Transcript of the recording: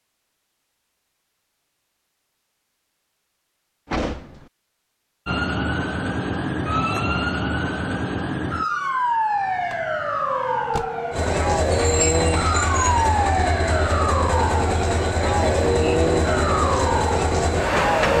(no speech)